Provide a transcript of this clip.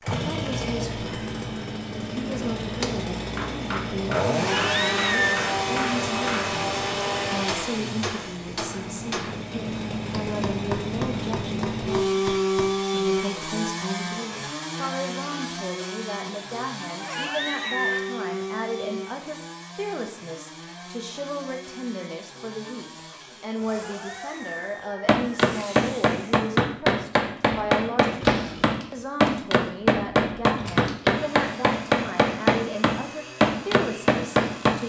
He was not available immediately or his manager had a silly interview with some singer. However, he had no objection to take place by the group. Father Ron told me that McGahan, even at that time, added an utter fearlessness to chivalric tenderness for the weak, and was the defender of any small boy who was impressed by a larger one. Zahn told me that McGahan, even at that time, added an utter fearlessness to